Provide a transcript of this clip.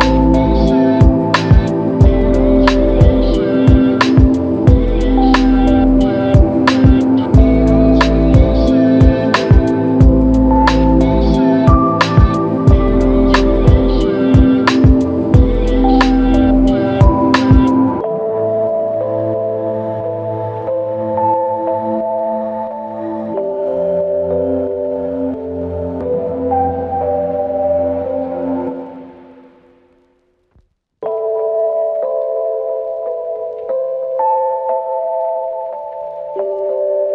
(no speech)